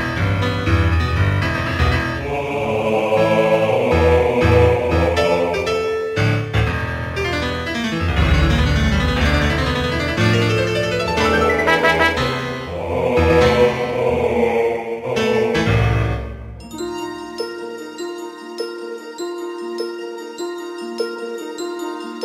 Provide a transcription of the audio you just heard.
(no speech)